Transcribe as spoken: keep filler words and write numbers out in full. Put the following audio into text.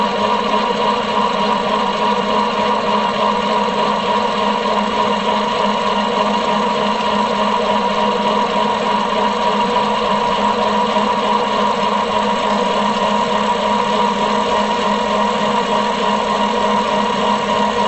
(no speech)